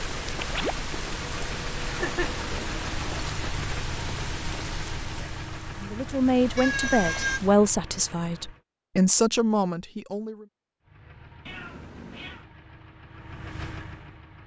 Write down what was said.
The little maid went to bed, well satisfied. In such a moment he only